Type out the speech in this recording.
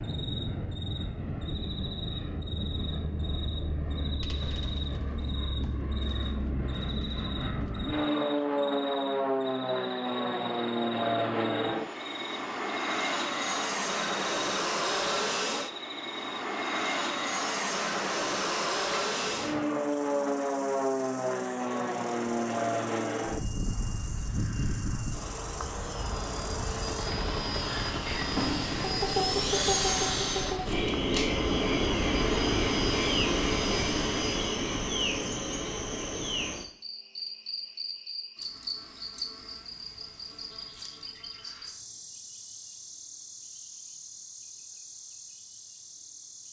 (no speech)